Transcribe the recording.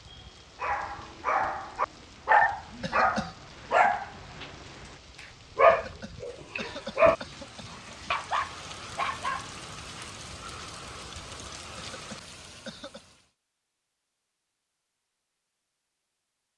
(no speech)